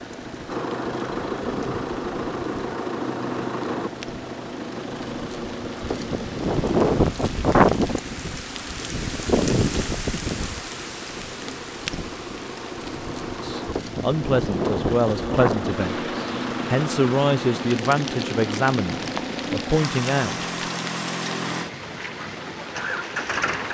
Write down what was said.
unpleasant as well as pleasant events. Hence arises the advantage of examining, of pointing out